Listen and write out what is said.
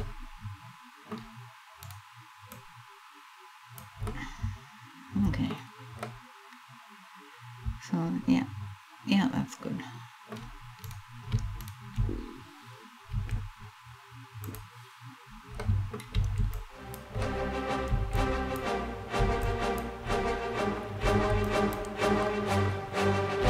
Okay. So yeah, that's good.